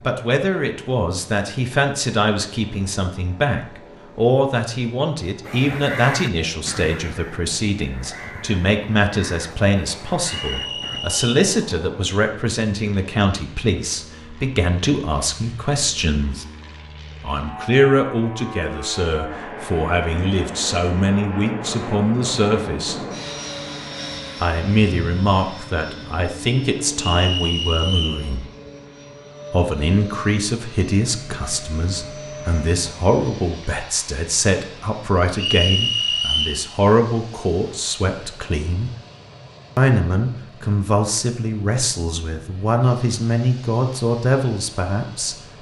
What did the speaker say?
But whether it was that he fancied I was keeping something back, or that he wanted, even at that initial stage of the proceedings, to make matters as plain as possible, a solicitor that was representing the county police began to ask me questions. "I'm clearer altogether, sir, for having lived so many weeks upon the surface." I merely remarked that I think it's time we were moving. Of an increase of hideous customers, and this horrible bedstead set upright again, and this horrible court swept clean. Chinaman convulsively wrestles with one of his many gods or devils, perhaps,